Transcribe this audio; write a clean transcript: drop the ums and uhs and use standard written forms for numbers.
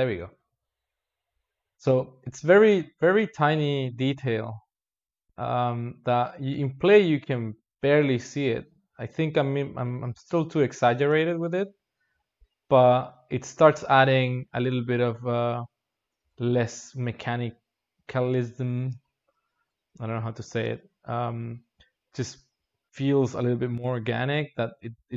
There we go. So it's very, very tiny detail that in play you can barely see it. I think I'm still too exaggerated with it, but it starts adding a little bit of less mechanicalism. I don't know how to say it. Just feels a little bit more organic, that it